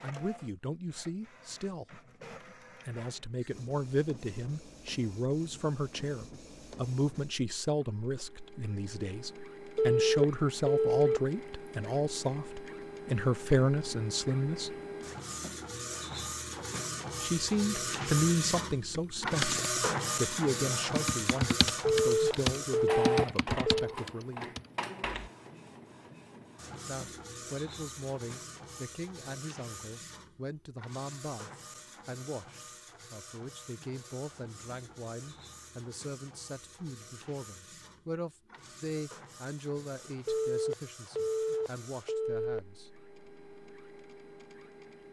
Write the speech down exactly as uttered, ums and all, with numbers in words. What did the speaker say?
I'm with you, don't you see? Still. And as to make it more vivid to him, she rose from her chair, a movement she seldom risked in these days, and showed herself all draped and all soft in her fairness and slimness. She seemed to mean something so special that he again sharply wondered, though still with the dawn of a prospect of relief. Now, when it was morning, the king and his uncle went to the hammam bath and washed, after which they came forth and drank wine, and the servants set food before them, whereof they and Jola ate their sufficiency, and washed their hands.